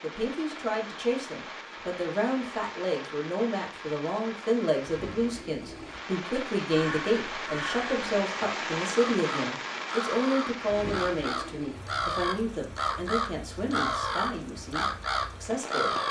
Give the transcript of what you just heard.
The Pinkies tried to chase them, but their round, fat legs were no match for the long, thin legs of the Blueskins, who quickly gained the gate and shut themselves up in the city again. It's only to call the mermaids to me if I need them, and they can't swim in the sky, you see. Successfully.